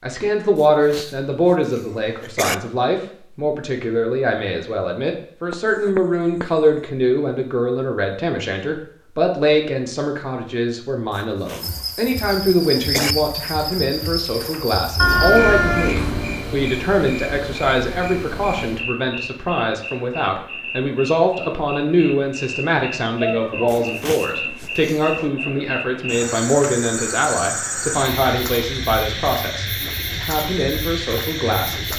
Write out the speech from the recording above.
I scanned the waters and the borders of the lake for signs of life, more particularly, I may as well admit, for a certain maroon-colored canoe and a girl in a red tam-o'-shanter, but lake and summer cottages were mine alone. Anytime through the winter you want to have him in for a social glass, all right with me. We determined to exercise every precaution to prevent a surprise from without, and we resolved upon a new and systematic sounding of walls and floors, taking our clue from the efforts made by Morgan and his ally to find hiding places by this process. Have him in for a social glass,